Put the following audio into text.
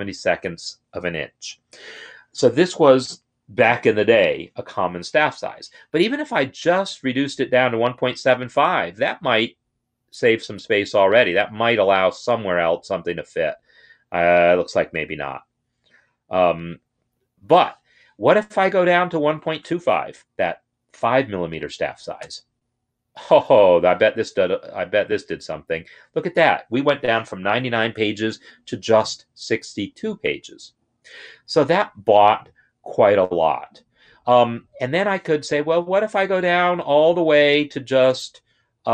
70/72 of an inch. So this was, back in the day, a common staff size. But even if I just reduced it down to 1.75, that might save some space already. That might allow somewhere else something to fit. Looks like maybe not. But what if I go down to 1.25, that 5mm staff size? Oh, I bet this did something. Look at that. We went down from 99 pages to just 62 pages. So that bought quite a lot. And then I could say, well, what if I go down all the way to just